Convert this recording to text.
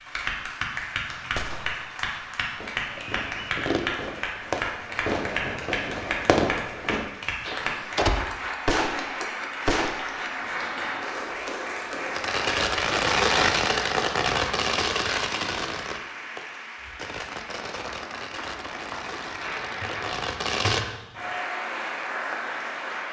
(no speech)